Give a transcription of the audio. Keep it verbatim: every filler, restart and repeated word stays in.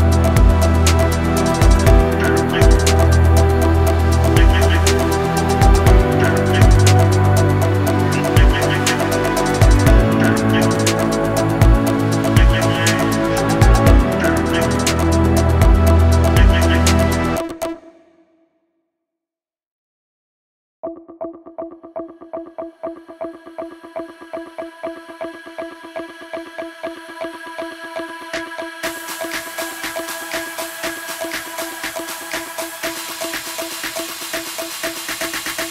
(no speech)